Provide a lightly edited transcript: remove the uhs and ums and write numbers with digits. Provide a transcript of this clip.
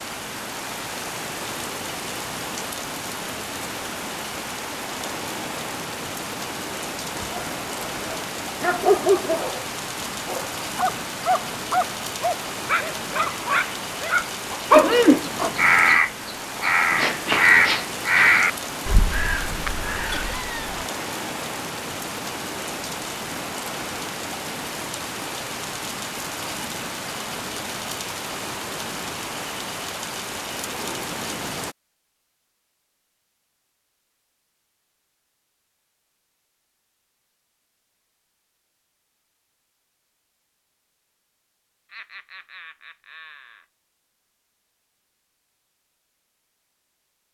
(no speech)